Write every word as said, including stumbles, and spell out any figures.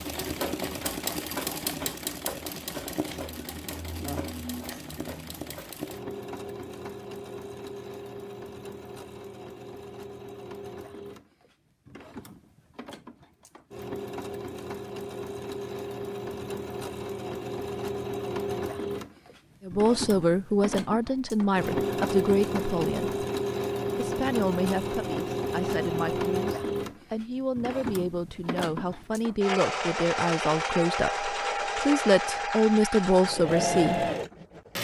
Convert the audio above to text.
Bolsover, who was an ardent admirer of the great Napoleon. The spaniel may have puppies, I said in my cruise, and he will never be able to know how funny they look with their eyes all closed up. Please let old Mister Bolsover see.